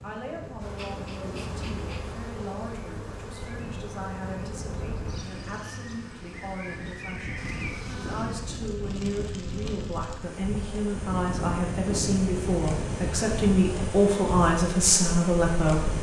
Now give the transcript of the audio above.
I lay upon the wall before me a very large room, which was furnished as I had anticipated, in an absolutely oriental fashion. His eyes, too, were nearer to real black than any human eyes I had ever seen before, excepting the awful eyes of Hassan of Aleppo.